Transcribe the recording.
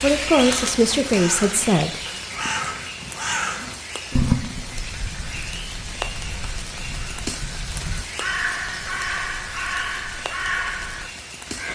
But of course, as Mr. Graves had said,